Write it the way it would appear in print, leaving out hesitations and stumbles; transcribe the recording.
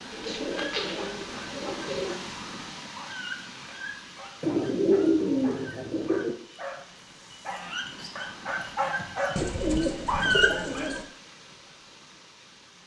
(no speech)